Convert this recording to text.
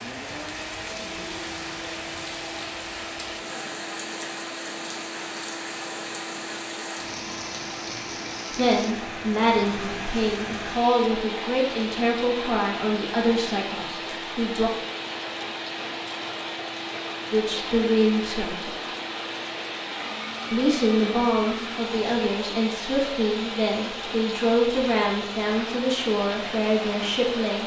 Then Madden with pain called with a great and terrible cry on the other Cyclops, who dropped, which the wind swept, loosened the bonds of the others, and swiftly then they drove the rams down to the shore where their ship lay.